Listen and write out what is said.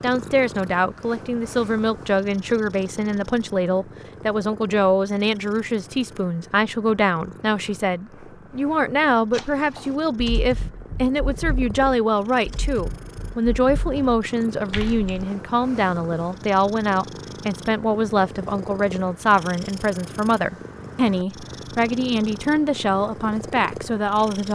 Downstairs, no doubt, collecting the silver milk jug and sugar basin and the punch ladle that was Uncle Joe's and Aunt Jerusha's teaspoons. I shall go down. Now, she said, "You aren't now, but perhaps you will be if... and it would serve you jolly well right, too." When the joyful emotions of reunion had calmed down a little, they all went out and spent what was left of Uncle Reginald's sovereign in presents for Mother. Penny. Raggedy Andy turned the shell upon its back so that all of the